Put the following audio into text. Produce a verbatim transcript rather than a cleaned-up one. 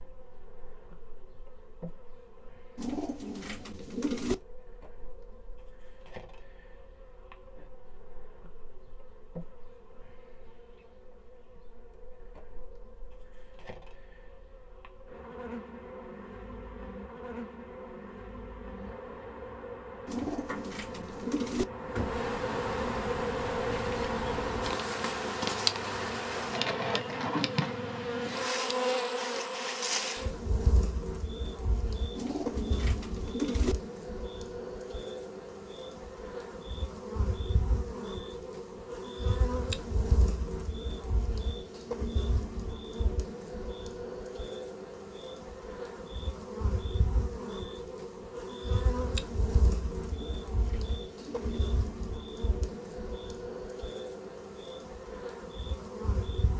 (no speech)